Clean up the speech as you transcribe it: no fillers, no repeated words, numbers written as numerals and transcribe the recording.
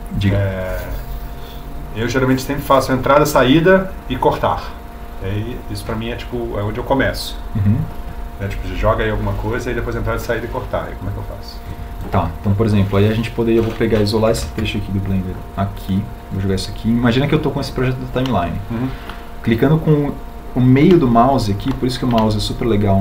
Eu geralmente sempre faço entrada, saída e cortar. Isso pra mim é tipo, é onde eu começo. Tipo, você joga aí alguma coisa e depois entrada, saída e cortar. Aí como é que eu faço? Tá, então por exemplo, aí a gente poderia, eu vou pegar e isolar esse trecho aqui do Blender aqui, vou jogar isso aqui. Imagina que eu tô com esse projeto da timeline. Clicando com o meio do mouse aqui, por isso que o mouse é super legal.